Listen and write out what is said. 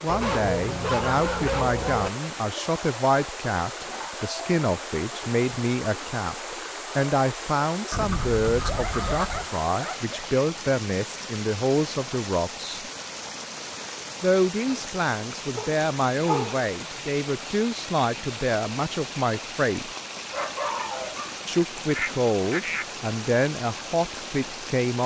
One day, when out with my gun, I shot a white cat, the skin of which made me a cap. And I found some birds of the duck tribe which built their nests in the holes of the rocks. Though these planks would bear my own weight, they were too slight to bear much of my freight. Shook with cold, and then a hot fit came on.